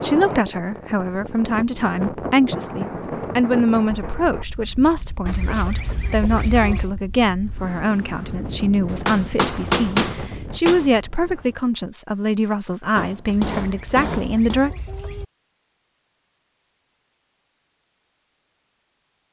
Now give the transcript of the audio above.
She looked at her, however, from time to time, anxiously, and when the moment approached which must point him out, though not daring to look again, for her own countenance she knew was unfit to be seen, she was yet perfectly conscious of Lady Russell's eyes being turned exactly in the direction